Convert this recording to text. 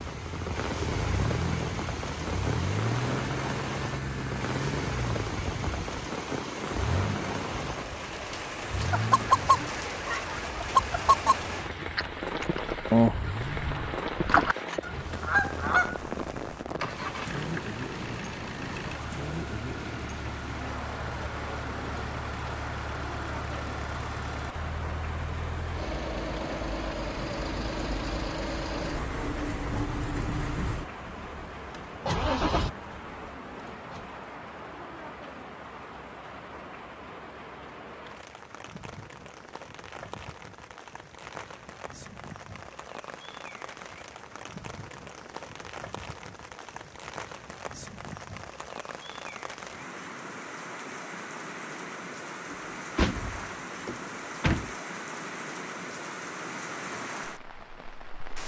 Oh.